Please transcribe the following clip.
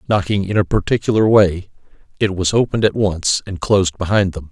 knocking in a particular way, it was opened at once and closed behind them.